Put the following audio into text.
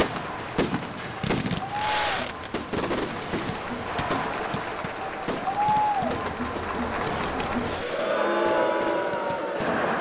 (no speech)